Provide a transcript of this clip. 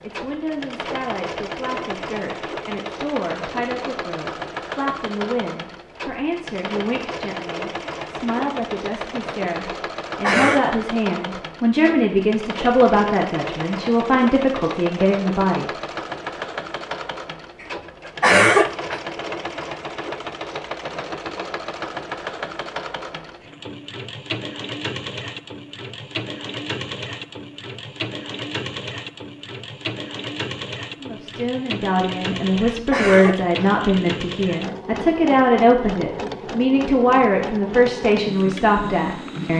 Its windows and skylights were black as dirt, and its door, tied up with rope, flapped in the wind. For answer, he winked gently, smiled like a dusky seraph, and held out his hand. When Germany begins to trouble about that Dutchman, she will find difficulty in getting the body. Stone and Dalian, and the whispered words I had not been meant to hear. I took it out and opened it, meaning to wire it from the first station we stopped at.